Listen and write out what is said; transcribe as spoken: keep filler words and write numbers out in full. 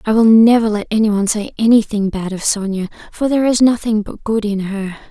I will never let anyone say anything bad of Sonia, for there is nothing but good in her.